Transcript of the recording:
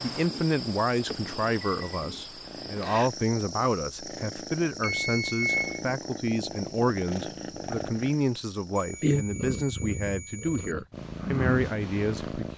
The infinite wise contriver of us, and all things about us, hath fitted our senses, faculties, and organs for the conveniences of life, and the business we had to do here, primary ideas,